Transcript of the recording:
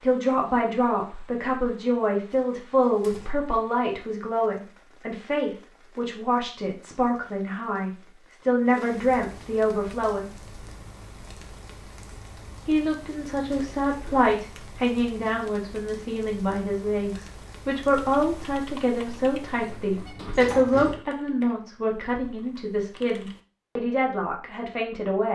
till drop by drop the cup of joy filled full with purple light was glowing, and faith, which washed it sparkling high, still never dreamt the overflowing. He looked in such a sad plight, hanging downwards from the ceiling by his legs, which were all tied together so tightly that the rope and the knots were cutting into the skin. Lady Dedlock had fainted away.